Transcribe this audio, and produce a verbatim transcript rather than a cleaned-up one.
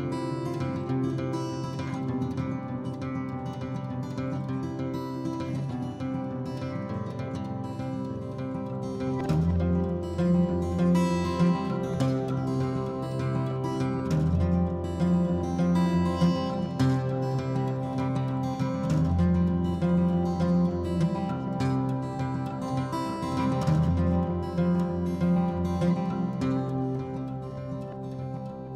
(no speech)